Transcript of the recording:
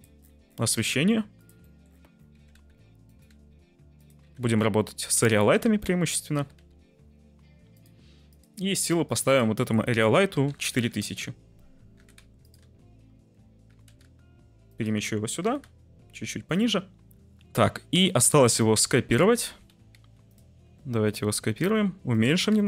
освещение. Будем работать с ареолайтами преимущественно. И силу поставим вот этому ареолайту 4000. Перемещу его сюда, чуть-чуть пониже. Так, и осталось его скопировать. Давайте его скопируем, уменьшим немного.